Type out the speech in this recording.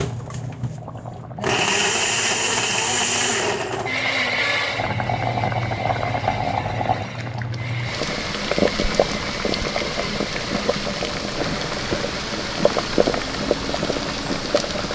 (no speech)